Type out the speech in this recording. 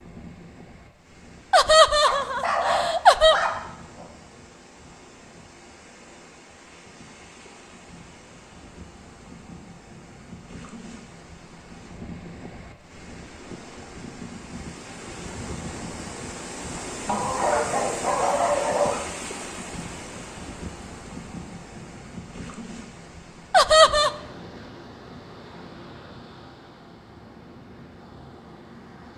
(no speech)